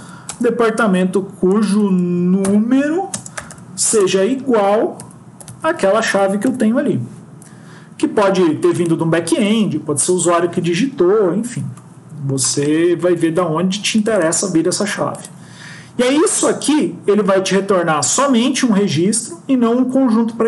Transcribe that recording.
departamento cujo número seja igual àquela chave que eu tenho ali. Que pode ter vindo de um back-end, pode ser o usuário que digitou, enfim. Você vai ver de onde te interessa vir essa chave. E aí isso aqui, ele vai te retornar somente um registro e não um conjunto para